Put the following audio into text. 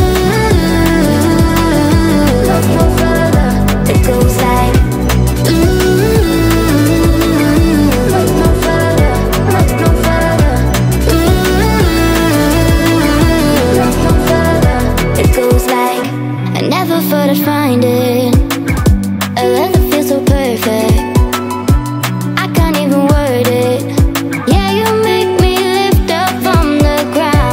Let's go further. It goes like let's go further. Let's go further. Let's go further. It goes like I never thought I'd find it, a love that feels so perfect. I can't even word it. Yeah, you make me lift up from the ground.